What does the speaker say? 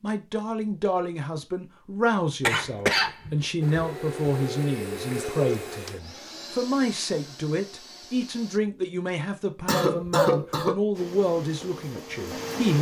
"My darling, darling husband, rouse yourself." And she knelt before his knees and prayed to him. "For my sake do it. Eat and drink that you may have the power of a man when all the world is looking at you. He